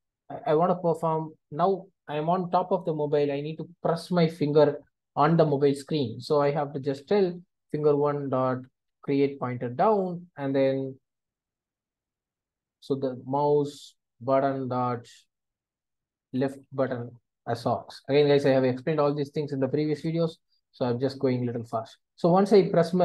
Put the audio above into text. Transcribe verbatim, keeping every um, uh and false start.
I, I want to perform. Now I'm on top of the mobile. I need to press my finger on the mobile screen. So I have to just tell finger one dot create pointer down, and then so the mouse button dot left button as socks. Again, guys, I have explained all these things in the previous videos, so I'm just going a little fast. So once I press my